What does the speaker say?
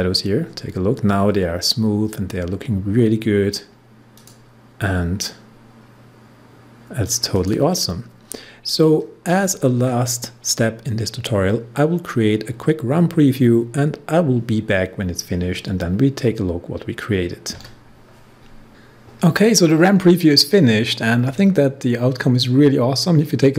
shadows here. Take a look. Now they are smooth and they are looking really good. And that's totally awesome. So as a last step in this tutorial, I will create a quick run preview and I will be back when it's finished, and then we take a look what we created. Okay, so the RAM preview is finished and I think that the outcome is really awesome. If you take